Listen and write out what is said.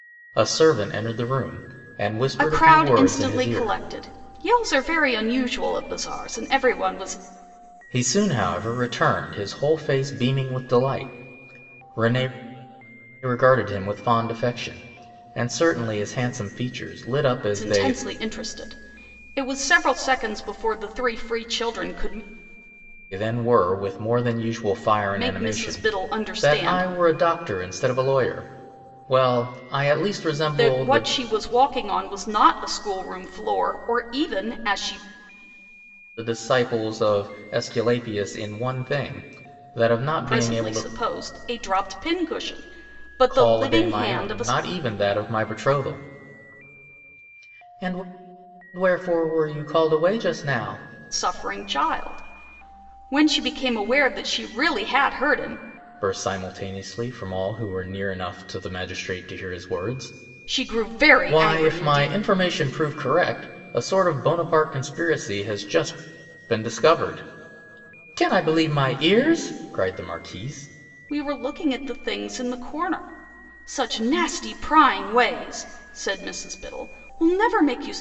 A servant entered the room, and whispered a few words in his ear. A crowd instantly collected. Yells are very unusual at bazaars, and everyone was... He soon, however, returned, his whole face beaming with delight. Renée regarded him with fond affection, and certainly his handsome features lit up as they... intensely interested. It was several seconds before the three free children could... They then were, with more than usual fire and animation, Mrs. Biddle understand that I were a doctor instead of a lawyer. Well, I at least resembled... What she was walking on was not a schoolroom floor, or even, as she... The disciples of Aesculapius in one thing, that of not being able to... supposed, a dropped pincushion, but the living hand of a... Not even that of my betrothal. And wherefore were you called away just now? Suffering child. When she became aware that she really had heard him, burst simultaneously from all who were near enough to the magistrate to hear his words, she grew very angry. Why, if my information prove correct, a sort of Bonaparte conspiracy has just been discovered. Can I believe my ears? Cried the marquise. We were looking at the things in the corner. Such nasty prying ways, said Mrs. Biddle, will never make you